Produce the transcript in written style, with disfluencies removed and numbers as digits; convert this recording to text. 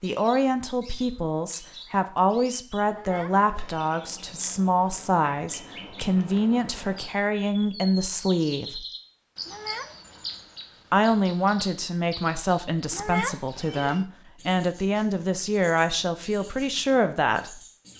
The Oriental peoples have always bred their lap dogs to small size, convenient for carrying in the sleeve. I only wanted to make myself indispensable to them, and at the end of this year I shall feel pretty sure of that.